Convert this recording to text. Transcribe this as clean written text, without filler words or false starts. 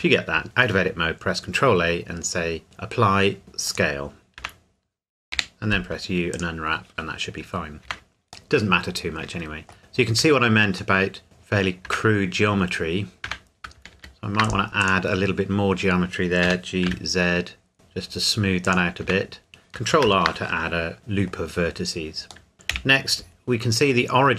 If you get that, out of edit mode, press Ctrl-A and say Apply Scale. And then press U and unwrap, and that should be fine. Doesn't matter too much anyway. So you can see what I meant about fairly crude geometry. So I might want to add a little bit more geometry there, GZ, just to smooth that out a bit. Ctrl-R to add a loop of vertices. Next, we can see the origin